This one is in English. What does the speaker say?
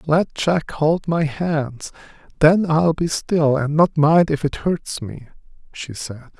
Let Jack hold my hands. Then I'll be still and not mind if it hurts me, she said.